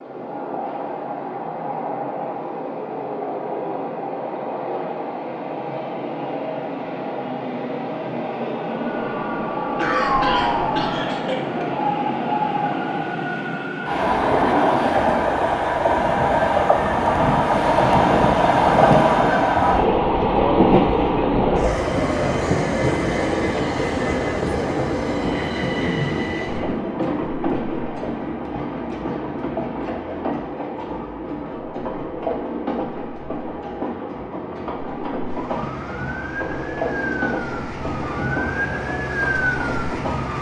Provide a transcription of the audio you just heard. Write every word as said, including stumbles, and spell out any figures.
(no speech)